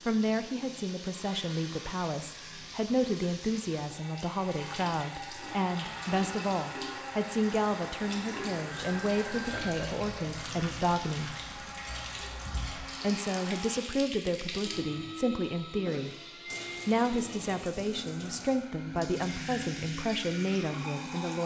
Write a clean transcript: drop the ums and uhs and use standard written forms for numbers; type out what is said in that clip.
From there he had seen the procession leave the palace, had noted the enthusiasm of the holiday crowd, and, best of all, had seen Galva turn in her carriage and wave her bouquet of orchids at his balcony. And so had disapproved of their publicity simply in theory. Now his disapprobation was strengthened by the unpleasant impression made on him in the